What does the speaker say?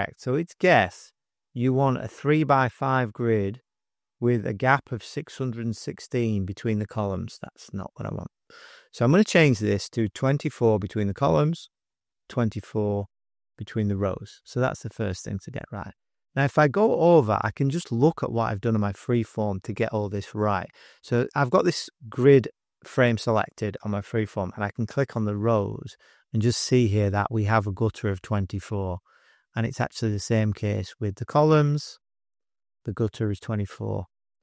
So it's guess you want a 3x5 grid with a gap of 616 between the columns. That's not what I want. So I'm going to change this to 24 between the columns, 24 between the rows. So that's the first thing to get right. Now, if I go over, I can just look at what I've done on my freeform to get all this right. So I've got this grid frame selected on my freeform, and I can click on the rows and just see here that we have a gutter of 24. And it's actually the same case with the columns. The gutter is 24.